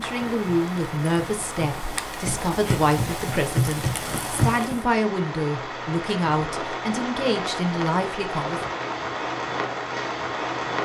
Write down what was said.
Entering the room with nervous step, discovered the wife of the president, standing by a window, looking out and engaged in a lively conversation.